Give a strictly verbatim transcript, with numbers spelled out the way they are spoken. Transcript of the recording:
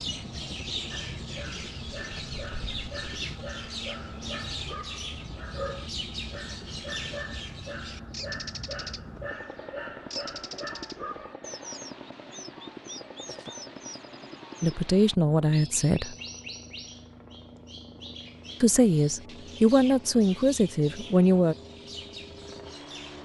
Interpretation of what I had said. To say is, you were not so inquisitive when you were